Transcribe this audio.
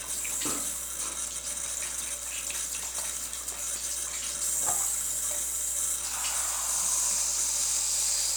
(no speech)